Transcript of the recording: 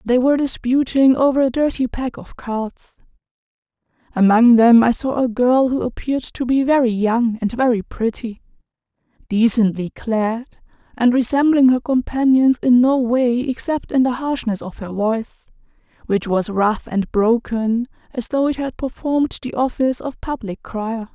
They were disputing over a dirty pack of cards. Among them I saw a girl who appeared to be very young and very pretty, decently clad, and resembling her companions in no way except in the harshness of her voice, which was rough and broken, as though it had performed the office of public crier.